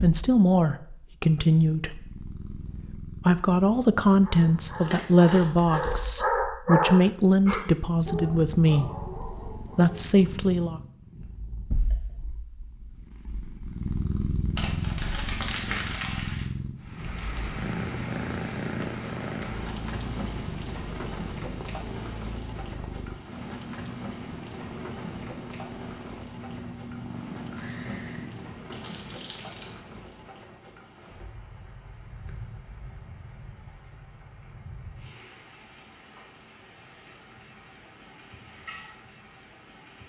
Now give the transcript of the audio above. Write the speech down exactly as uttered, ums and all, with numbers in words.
And still more, he continued. I've got all the contents of that leather box which Maitland deposited with me. That's safely locked.